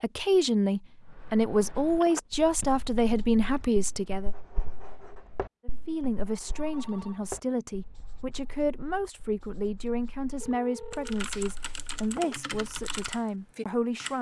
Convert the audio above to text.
occasionally, and it was always just after they had been happiest together. The feeling of estrangement and hostility, which occurred most frequently during Countess Mary's pregnancies, and this was such a time for Holy Shrine.